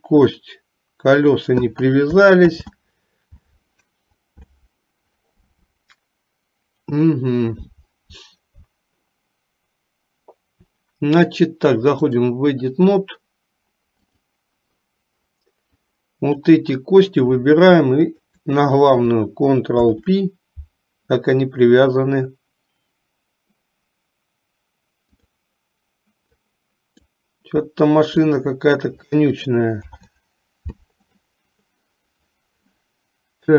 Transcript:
кость, колеса не привязались. Угу. Значит так, заходим в Edit Mode. Вот эти кости выбираем и на главную Ctrl-P, как они привязаны. Что-то машина какая-то конючная.